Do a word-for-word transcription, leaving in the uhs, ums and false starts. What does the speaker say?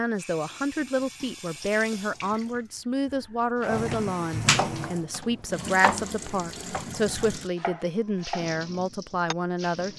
as though a hundred little feet were bearing her onward, smooth as water over the lawn and the sweeps of grass of the park. So swiftly did the hidden pair multiply one another